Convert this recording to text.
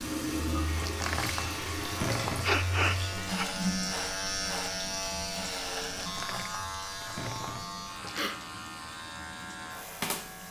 (no speech)